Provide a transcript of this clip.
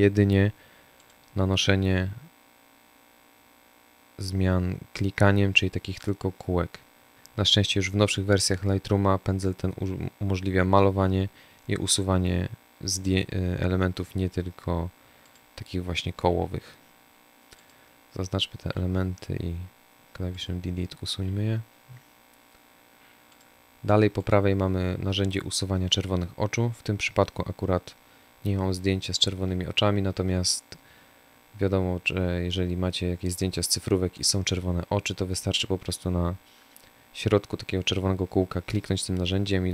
jedynie nanoszenie zmian klikaniem, czyli takich tylko kółek. Na szczęście już w nowszych wersjach Lightrooma pędzel ten umożliwia malowanie i usuwanie elementów nie tylko takich właśnie kołowych. Zaznaczmy te elementy i klawiszem Delete usuńmy je. Dalej po prawej mamy narzędzie usuwania czerwonych oczu. W tym przypadku akurat nie mam zdjęcia z czerwonymi oczami, natomiast wiadomo, że jeżeli macie jakieś zdjęcia z cyfrówek i są czerwone oczy, to wystarczy po prostu na środku takiego czerwonego kółka kliknąć tym narzędziem i